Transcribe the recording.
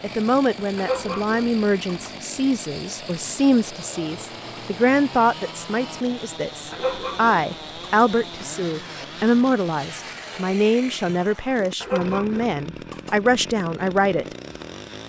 At the moment when that sublime emergence ceases, or seems to cease, the grand thought that smites me is this: I, Albert Tissu, am immortalized. My name shall never perish from among men. I rush down, I write it.